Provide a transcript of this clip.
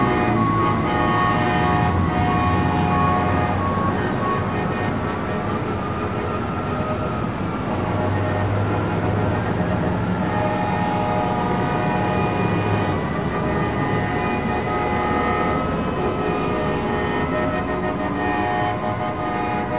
(no speech)